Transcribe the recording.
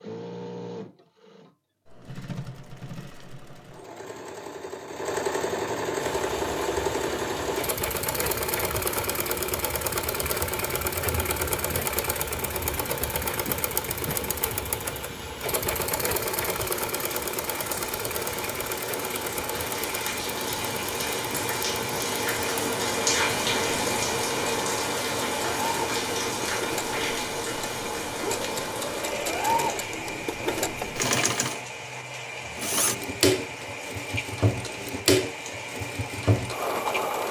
(no speech)